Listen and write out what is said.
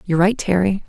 You're right, Terry.